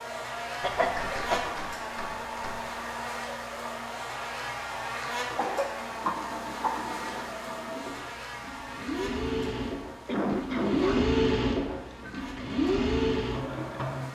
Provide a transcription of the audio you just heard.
(no speech)